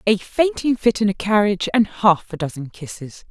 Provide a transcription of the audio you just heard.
a fainting fit in a carriage, and half a dozen kisses.